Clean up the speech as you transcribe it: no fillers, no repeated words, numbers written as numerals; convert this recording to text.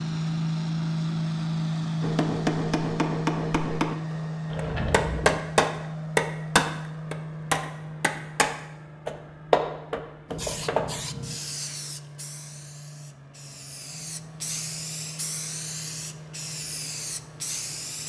(no speech)